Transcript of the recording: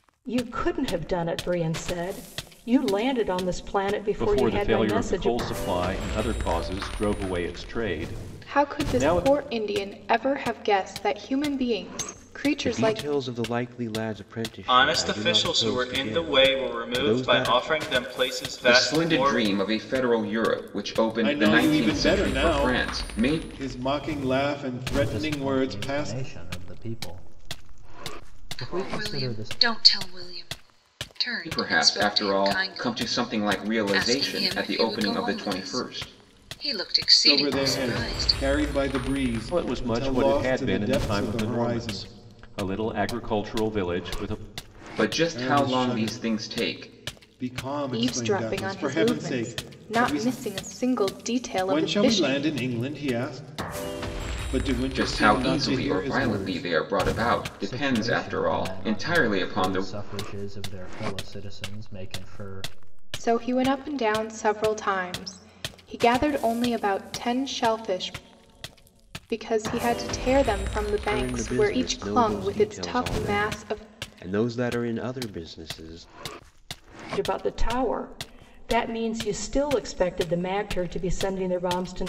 You couldn't have done it, Brian said. You landed on this planet before you had my message. Before the failure of the coal supply and other causes drove away its trade. How could this poor Indian ever have guessed that human beings, creatures like... The details of the likely lad's apprenticeship... Honest officials who were in the way were removed by offering them places vastly more... The splendid dream of a federal Europe, which opened the 19th century for France, made... His mocking laugh and threatening words passed... of the people. Poor William. Don't tell William. Turn. Perhaps, after all, come to something like realization at the opening of the 21st. He looked exceedingly surprised. Carried by the breeze. Well, it was much what it had been in the time of the Normans. A little agricultural village with a... But just how long these things take? Be calm, eavesdropping on his movements, not missing a single detail of his mission. When shall we land in England, he asked. But just how easily or violently they are brought about depends, after all, entirely upon the suffrages of their fellow citizens may confer. So he went up and down several times. He gathered only about 10 shellfish because he had to tear them from the banks where each clung with its tough mass of... And those that are in other businesses. About the tower. That means you still expected the Magter to be sending their bombs to...